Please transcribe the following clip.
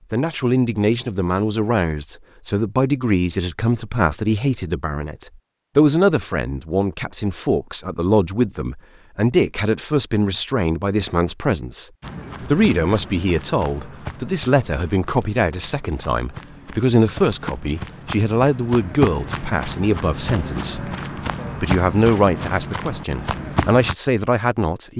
The natural indignation of the man was aroused, so that by degrees it had come to pass that he hated the baronet. There was another friend, one Captain Fawkes, at the lodge with them, and Dick had at first been restrained by this man's presence. The reader must be here told that this letter had been copied out a second time, because in the first copy she had allowed the word girl to pass in the above sentence. But you have no right to ask the question, and I should say that I had not,